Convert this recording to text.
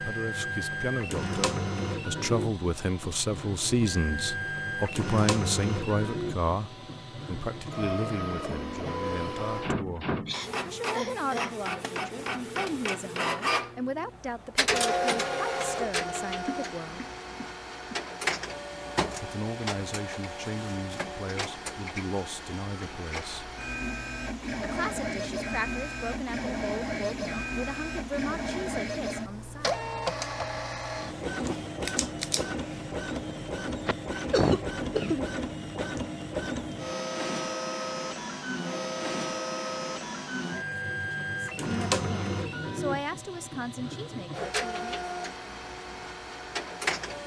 Paderewski's piano doctor has travelled with him for several seasons, occupying the same private car and practically living with him during the entire tour. I should read an article on the future and claim he is a homer, and without doubt the people will create quite a stir in the scientific world. But an organisation of chamber music players would be lost in either place. A classic dish is crackers broken up in a bowl of cold milk with a hunk of Vermont cheese like this on the side. So I asked a Wisconsin cheesemaker if he would make it.